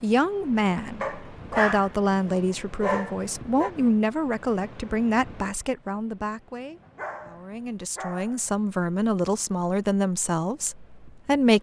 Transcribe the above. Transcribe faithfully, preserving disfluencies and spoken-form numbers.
"Young man," called out the landlady's reproving voice, "won't you never recollect to bring that basket round the back way, devouring and destroying some vermin a little smaller than themselves, and make